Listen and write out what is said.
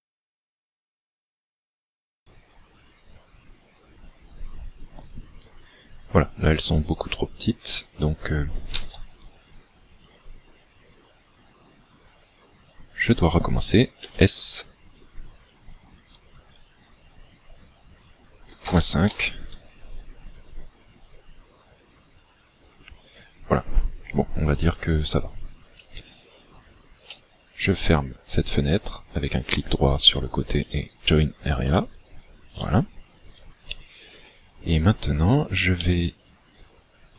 Voilà, là elles sont beaucoup trop petites, donc je dois recommencer. S.5. Voilà. Bon, on va dire que ça va. Je ferme cette fenêtre avec un clic droit sur le côté et Join Area. Voilà. Et maintenant, je vais